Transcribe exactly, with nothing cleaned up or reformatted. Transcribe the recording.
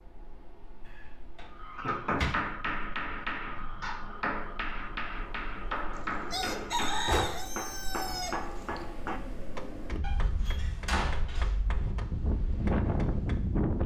(no speech)